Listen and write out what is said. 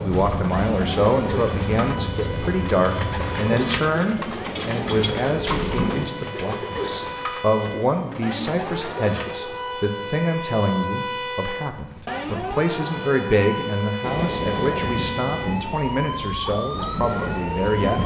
We walked a mile or so until it began to get pretty dark, and then turned, and it was as we came into the blackness of one of these cypress hedges that the thing I'm telling you of happened. But the place isn't very big, and the house at which we stopped in 20 minutes or so is probably there yet.